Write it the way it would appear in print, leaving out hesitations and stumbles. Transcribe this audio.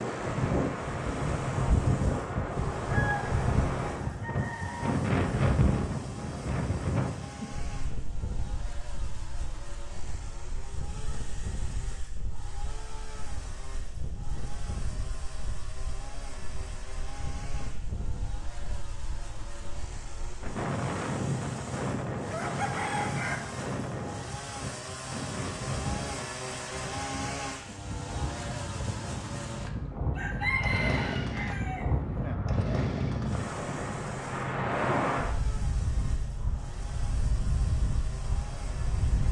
(no speech)